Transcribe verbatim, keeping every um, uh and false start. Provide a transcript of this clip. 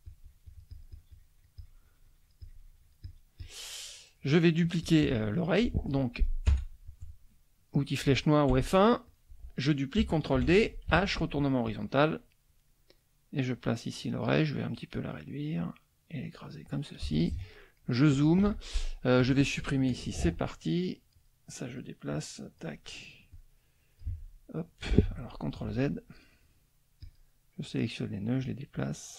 Je vais dupliquer euh, l'oreille, donc outil flèche noire ou F un, je duplique, contrôle D, H, retournement horizontal, et je place ici l'oreille, je vais un petit peu la réduire, et l'écraser comme ceci, je zoome, euh, je vais supprimer ici, c'est parti, ça je déplace, tac, hop, alors contrôle Z, je sélectionne les nœuds, je les déplace,